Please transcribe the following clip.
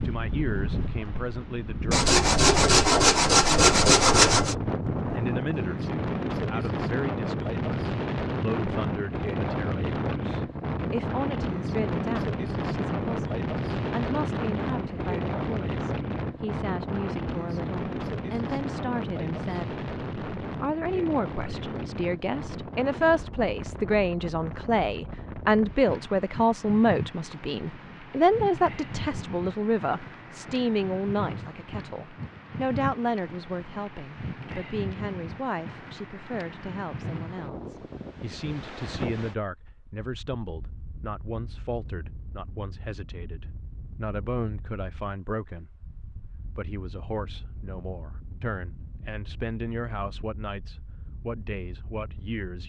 To my ears came presently the drum, and in a minute or two, out of the very distance, low thundered military orders. If Oniton is really down, it is impossible, and must be inhabited by Europeans. He sat musing for a little, and then started and said, "Are there any more questions, dear guest? In the first place, the Grange is on clay, and built where the castle moat must have been. Then there's that detestable little river, steaming all night like a kettle. No doubt Leonard was worth helping, but being Henry's wife, she preferred to help someone else." He seemed to see in the dark, never stumbled, not once faltered, not once hesitated. Not a bone could I find broken. But he was a horse no more. Turn, and spend in your house what nights, what days, what years